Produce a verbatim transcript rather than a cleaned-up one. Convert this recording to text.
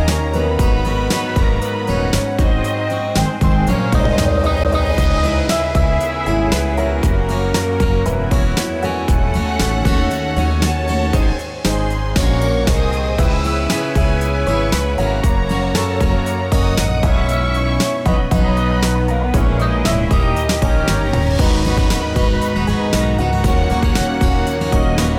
(no speech)